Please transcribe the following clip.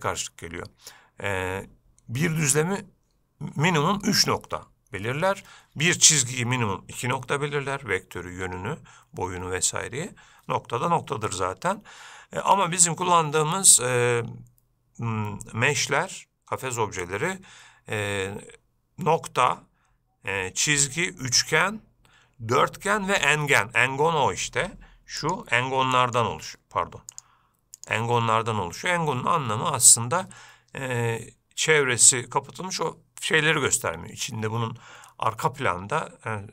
karşılık geliyor. Bir düzlemi minimum 3 nokta belirler. Bir çizgiyi minimum 2 nokta belirler. Vektörü, yönünü, boyunu vesaireyi. Noktada noktadır zaten. Ama bizim kullandığımız mesh'ler, kafes objeleri nokta, çizgi, üçgen, dörtgen ve engen. Engon o işte. Şu engonlardan oluşuyor. Pardon. Engonlardan oluşuyor. Engonun anlamı aslında çevresi kapatılmış o şeyleri göstermiyor. İçinde bunun arka planda